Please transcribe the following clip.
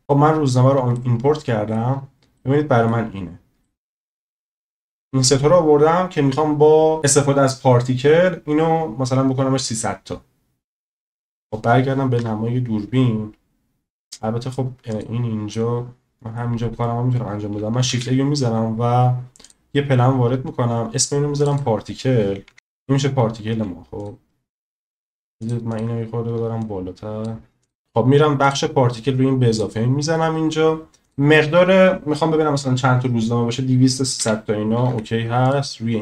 خب من روزنامه رو ایمپورت کردم. ببینید برای من اینه. این سه تا رو آوردم که میخوام با استفاده از پارتیکل اینو مثلا بکنمش 300 تا. خب برگردم به نمای دوربین. البته خب این اینجا من همینجا کارم میتونم انجام بدم. من شیفت رو میذارم و یه پلن وارد میکنم، اسم اینو میذارم پارتیکل. این میشه پارتیکل ما. خب من اینو یه خورده ببرم بالاتر. خب میرم بخش پارتیکل رو این به اضافه میزنم اینجا. مقدار میخوام ببینم مثلا چند تا روزنامه باشه، 200 تا 300 تا اینا اوکی هست. روی